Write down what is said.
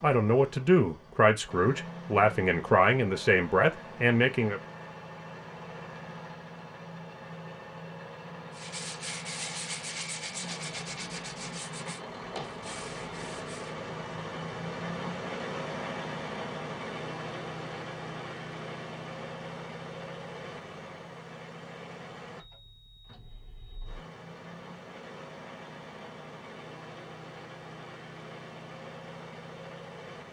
"I don't know what to do," cried Scrooge, laughing and crying in the same breath, and making a...